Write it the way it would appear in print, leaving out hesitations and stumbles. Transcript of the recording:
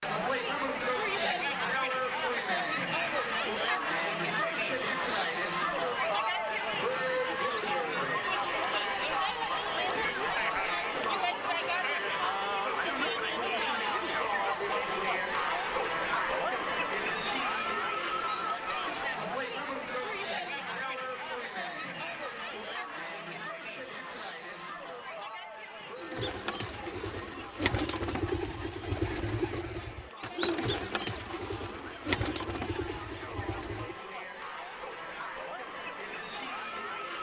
(no speech)